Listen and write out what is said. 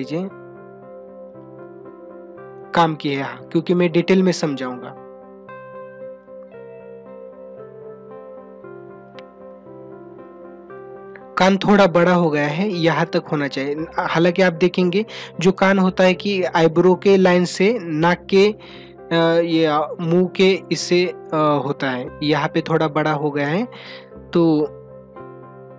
लीजिए काम की है, क्योंकि मैं डिटेल में समझाऊंगा। कान थोड़ा बड़ा हो गया है, यहाँ तक होना चाहिए। हालांकि आप देखेंगे जो कान होता है कि आईब्रो के लाइन से नाक के ये मुंह के इससे होता है, यहाँ पे थोड़ा बड़ा हो गया है। तो